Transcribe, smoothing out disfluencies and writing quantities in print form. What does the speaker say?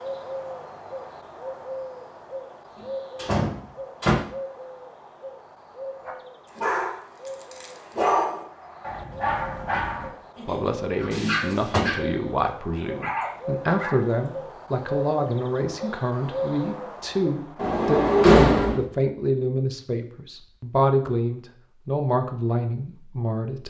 Blessed means nothing to you, I presume. And after that, like a log in a racing current, we, too, dipped the faintly luminous vapors. Body gleamed, no mark of lightning marred it.